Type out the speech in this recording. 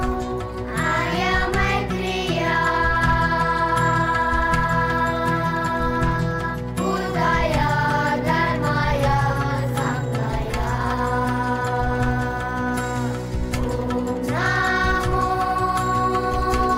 (no speech)